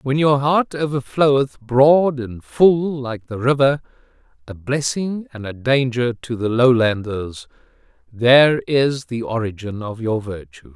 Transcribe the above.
When your heart overfloweth broad and full like the river, a blessing and a danger to the lowlanders, there is the origin of your virtue.